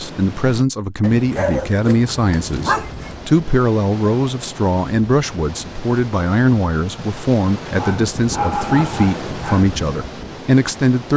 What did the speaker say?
in the presence of a committee of the Academy of Sciences. 2 parallel rows of straw and brushwood supported by iron wires were formed at the distance of 3 feet from each other and extended